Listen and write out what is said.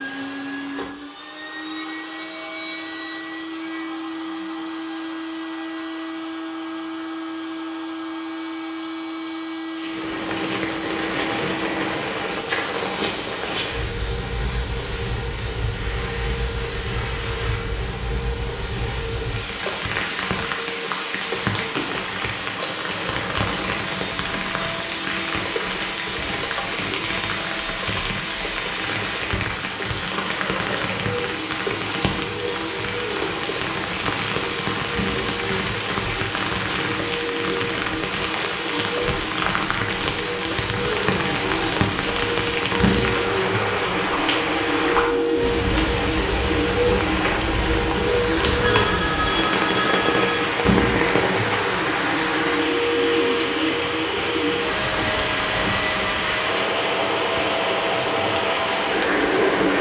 (no speech)